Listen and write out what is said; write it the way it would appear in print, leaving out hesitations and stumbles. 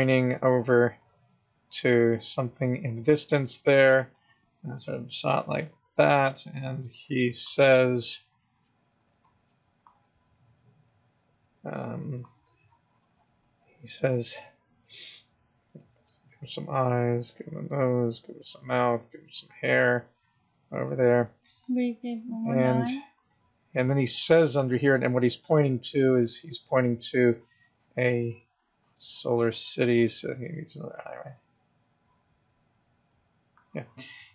pointing over to something in the distance there, sort of shot like that, and he says, give him some eyes, give him a nose, give him some mouth, give him some hair over there. And then he says under here, and what he's pointing to is he's pointing to a solar city, so he needs another eye, right? Yeah.